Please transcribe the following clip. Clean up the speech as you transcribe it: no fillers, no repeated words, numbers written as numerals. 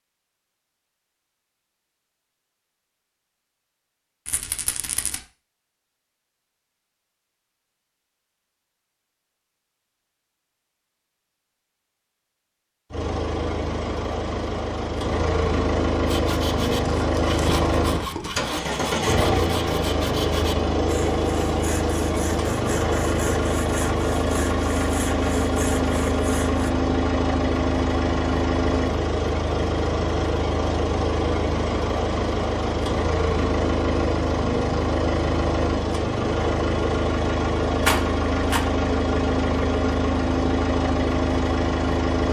(no speech)